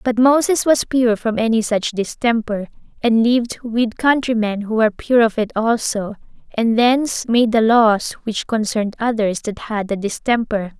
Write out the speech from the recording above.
But Moses was pure from any such distemper, and lived with countrymen who were pure of it also, and thence made the laws which concerned others that had the distemper.